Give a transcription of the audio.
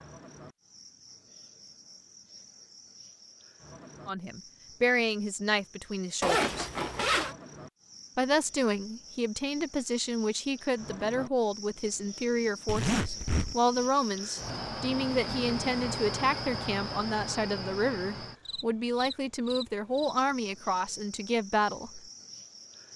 on him, burying his knife between his shoulders. By thus doing, he obtained a position which he could the better hold with his inferior forces, while the Romans, deeming that he intended to attack their camp on that side of the river, would be likely to move their whole army across and to give battle.